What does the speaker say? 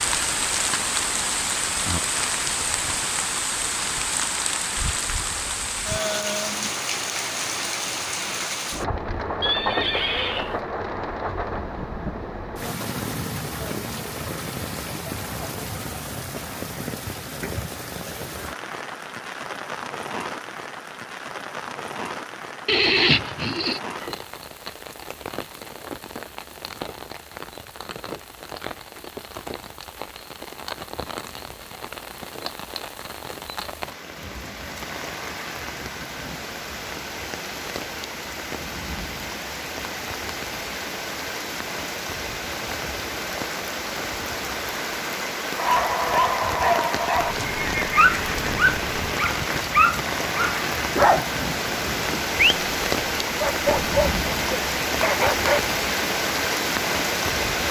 (no speech)